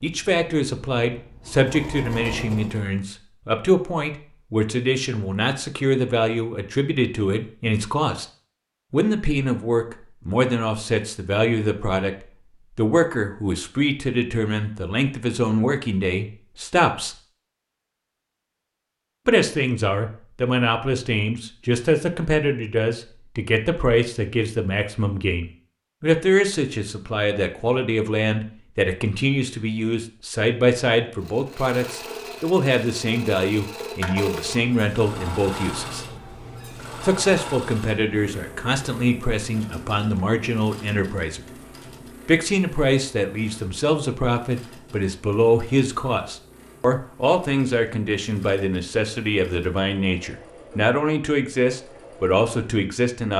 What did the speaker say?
Each factor is applied subject to diminishing returns up to a point where its addition will not secure the value attributed to it in its cost. When the pain of work more than offsets the value of the product, the worker, who is free to determine the length of his own working day, stops. But as things are, the monopolist aims, just as the competitor does, to get the price that gives the maximum gain. But if there is such a supply of that quality of land that it continues to be used side by side for both products, it will have the same value and yield the same rental in both uses. Successful competitors are constantly pressing upon the marginal enterpriser, fixing a price that leaves themselves a profit but is below his cost. For all things are conditioned by the necessity of the divine nature, not only to exist, but also to exist in